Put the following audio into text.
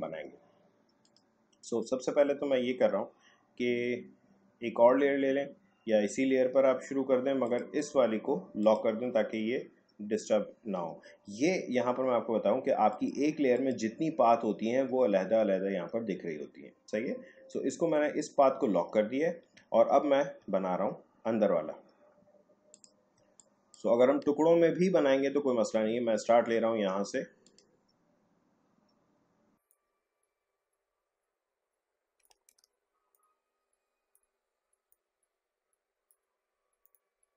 बनाएंगे। सो सबसे पहले तो मैं ये कर रहा हूँ कि एक और लेयर ले लें या इसी लेयर पर आप शुरू कर दें, मगर इस वाली को लॉक कर दें ताकि ये डिस्टर्ब ना हो। ये यहाँ पर मैं आपको बताऊं कि आपकी एक लेयर में जितनी पाथ होती हैं वो अलग-अलग यहाँ पर दिख रही होती हैं, सही है। सो इसको मैंने इस पाथ को लॉक कर दिया है और अब मैं बना रहा हूँ अंदर वाला। सो अगर हम टुकड़ों में भी बनाएंगे तो कोई मसला नहीं है। मैं स्टार्ट ले रहा हूँ यहाँ से,